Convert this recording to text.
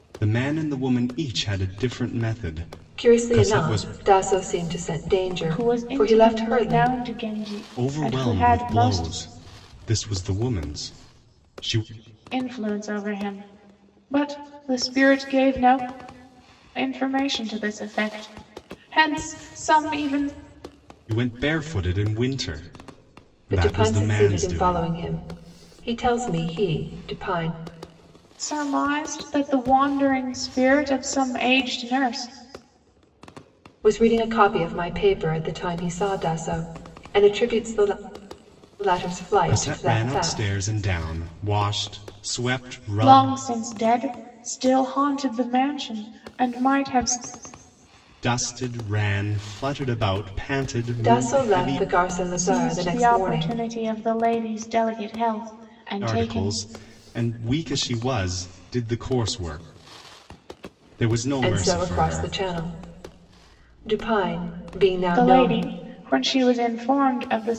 The man and the woman each had a different method. Curiously enough, Dasso seemed to scent danger, for he left hurriedly. Overwhelmed with blows. This was the woman's. Influence over him. But the spirit gave no information to this effect. Hence, some even... He went barefooted in winter. But Dupin succeeded in following him. He tells me he, Dupin, surmised that the wandering spirit of some aged nurse was reading a copy of my paper at the time he saw Dasso, and attributes the latter's flight to that ran upstairs and down, washed, swept, rubbed. Long since dead, still haunted the mansion, and might have dusted, ran, fluttered about, panted. Dasso left the Garça Lazare the next morning. The opportunity of the lady's delicate health, and articles, and weak as she was, did the coursework. There was no mercy for her. And so across the channel. Dupin, being now known, the lady, when she was informed of the